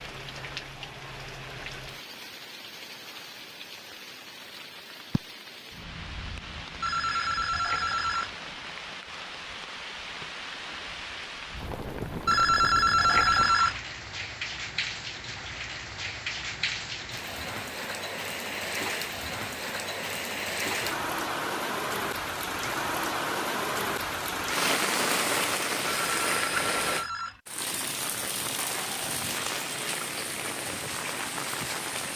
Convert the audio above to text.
(no speech)